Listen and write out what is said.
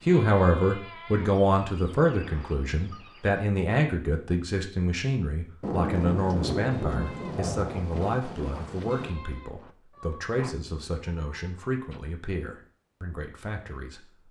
Hugh, however, would go on to the further conclusion that in the aggregate the existing machinery, like an enormous vampire, is sucking the lifeblood of the working people, though traces of such a notion frequently appear in great factories.